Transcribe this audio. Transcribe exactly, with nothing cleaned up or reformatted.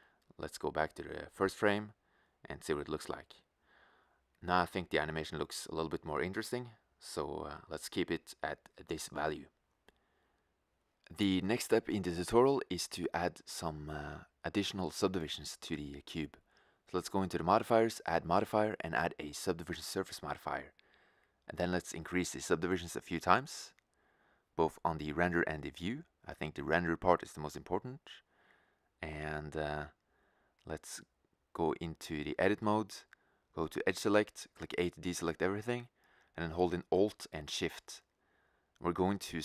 Let's go back to the first frame and see what it looks like. Now I think the animation looks a little bit more interesting, so uh, let's keep it at this value. The next step in the tutorial is to add some uh, additional subdivisions to the cube. So let's go into the modifiers, add modifier, and add a subdivision surface modifier. And then let's increase the subdivisions a few times, both on the render and the view. I think the render part is the most important. And uh, let's go into the edit mode, go to edge select, click A to deselect everything, and then hold in Alt and Shift. We're going to